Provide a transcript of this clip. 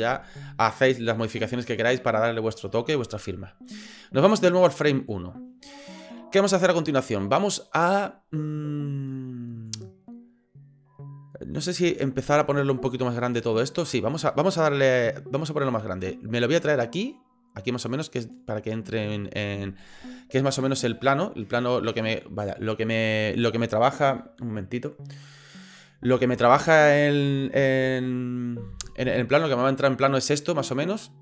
Ya hacéis las modificaciones que queráis para darle vuestro toque y vuestra firma. Nos vamos de nuevo al frame 1. ¿Qué vamos a hacer a continuación? Vamos a... no sé si empezar a ponerlo un poquito más grande todo esto. Sí, vamos a ponerlo más grande. Me lo voy a traer aquí más o menos, que es para que entre en que es más o menos el plano. El plano, lo que me trabaja... Un momentito. Lo que me trabaja en el plano, lo que me va a entrar en plano es esto, más o menos.